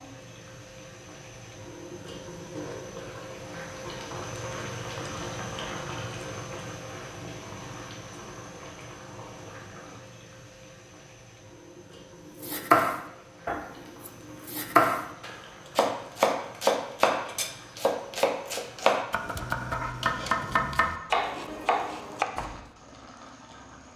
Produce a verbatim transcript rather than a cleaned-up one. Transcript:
(no speech)